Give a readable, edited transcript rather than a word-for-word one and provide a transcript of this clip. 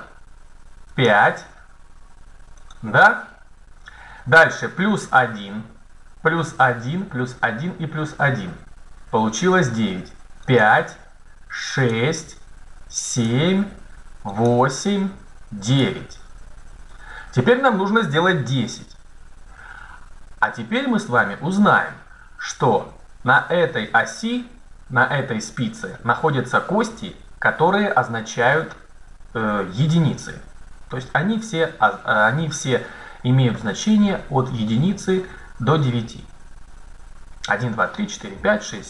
5. Да? Дальше плюс 1, плюс 1, плюс 1 и плюс 1. Получилось 9. 5, 6, 7, 8, 9. Теперь нам нужно сделать 10. А теперь мы с вами узнаем, что на этой оси, на этой спице находятся кости, которые означают единицы. То есть они все имеют значение от единицы до 9. 1, 2, 3, 4, 5, 6,